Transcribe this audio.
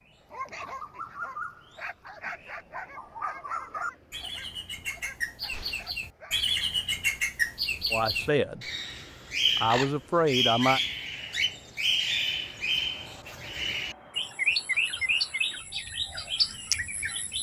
Well, I said, I was afraid I might.